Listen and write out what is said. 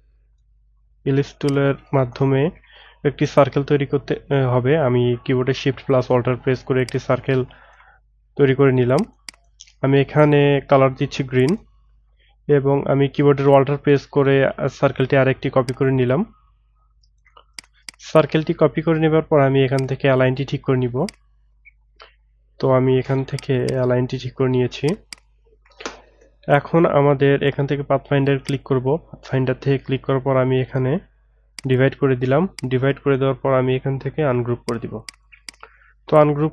Ellipse টুলের মাধ্যমে একটি সার্কেল তৈরি করতে হবে। আমি কিবোর্ডে শিফট প্লাস অল্টার প্রেস করে একটি সার্কেল তৈরি করে নিলাম। আমি এখানে কালার দিচ্ছি গ্রিন এবং আমি কিবোর্ডের অল্টার প্রেস করে সার্কেলটি আরেকটি কপি করে নিলাম। সার্কেলটি কপি করে নেবার পর আমি এখান থেকে অ্যালাইনটি ঠিক করে নিব। তো আমি এখান থেকে অ্যালাইনটি ঠিক করে নিয়েছি। এখন আমাদের এখান থেকে পাথফাইন্ডার ক্লিক করব। পাথফাইন্ডার থেকে ক্লিক করার পর আমি এখানে ডিভাইড করে দিলাম। ডিভাইড করে দেওয়ার পর আমি এখান থেকে আনগ্রুপ করে দিব। তো আনগ্রুপ